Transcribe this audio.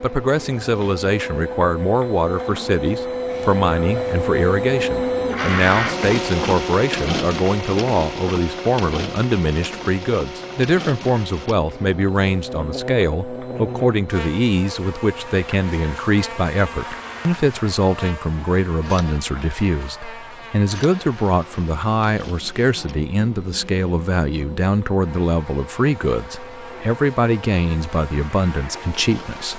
But progressing civilization required more water for cities, for mining, and for irrigation, and now states and corporations are going to law over these formerly undiminished free goods. The different forms of wealth may be ranged on a scale according to the ease with which they can be increased by effort, benefits resulting from greater abundance are diffused, and as goods are brought from the high or scarcity end of the scale of value down toward the level of free goods, everybody gains by the abundance and cheapness.